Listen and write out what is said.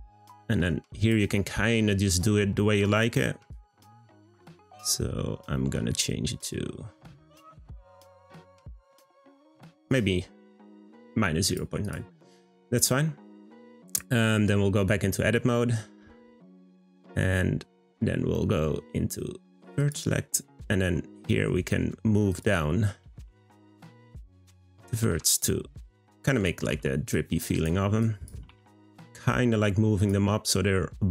And then here you can kind of just do it the way you like it. So I'm gonna change it to maybe minus 0.9. That's fine. Then we'll go back into edit mode. And then we'll go into third select. And then here we can move down the verts to kind of make like the drippy feeling of them. Kind of like moving them up so they're